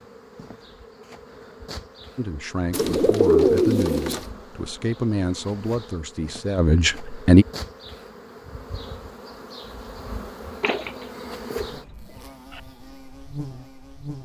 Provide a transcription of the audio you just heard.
And shrank with horror at the news. To escape a man so bloodthirsty, savage, and he...